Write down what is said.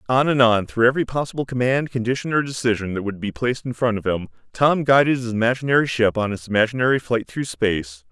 On and on, through every possible command, condition, or decision that would be placed in front of him, Tom guided his imaginary ship on its imaginary flight through space.